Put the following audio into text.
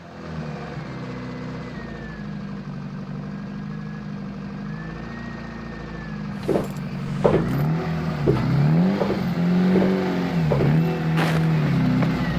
(no speech)